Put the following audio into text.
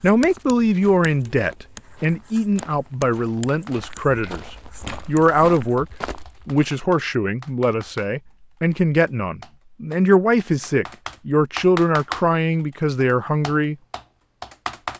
Now make believe you are in debt and eaten out by relentless creditors. You are out of work, which is horseshoeing, let us say, and can get none. And your wife is sick. Your children are crying because they are hungry.